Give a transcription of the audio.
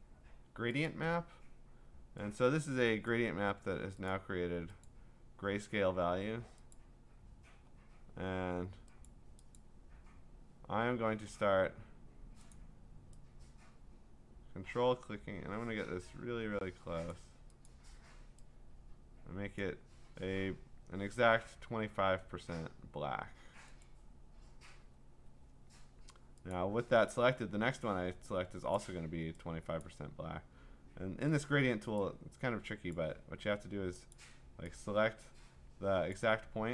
gradient map. And so this is a gradient map that has now created grayscale values. And I am going to start control clicking, and I'm going to get this really, really close and make it an exact 25% black. Now with that selected, the next one I select is also going to be 25% black. And in this gradient tool, it's kind of tricky, but what you have to do is like select the exact point